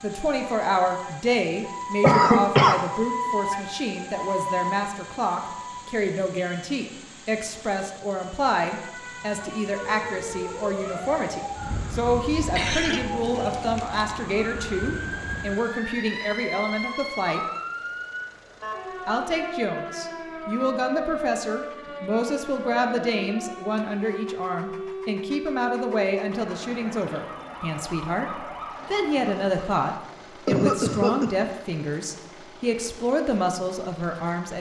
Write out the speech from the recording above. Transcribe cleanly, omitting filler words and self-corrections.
The 24-hour day measured off by the brute force machine that was their master clock carried no guarantee, expressed or implied, as to either accuracy or uniformity. So he's a pretty good rule of thumb astrogator too, and we're computing every element of the flight. I'll take Jones. You will gun the professor. Moses will grab the dames, one under each arm, and keep him out of the way until the shooting's over. And sweetheart? Then he had another thought, and with strong, deft fingers, he explored the muscles of her arms and